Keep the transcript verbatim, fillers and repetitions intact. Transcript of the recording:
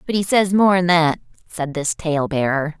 But he says more'n that," said this tale-bearer.